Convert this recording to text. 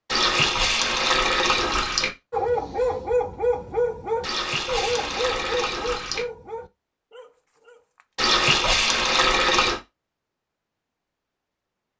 (no speech)